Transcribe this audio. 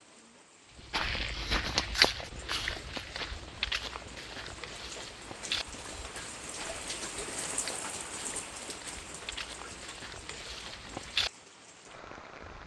(no speech)